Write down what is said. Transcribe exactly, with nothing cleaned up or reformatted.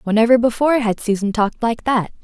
Whenever before had Susan talked like that?